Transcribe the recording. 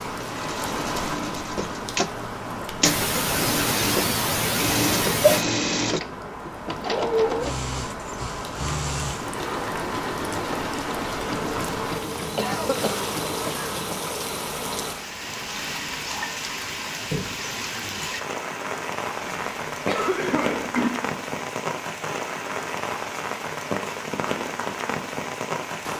(no speech)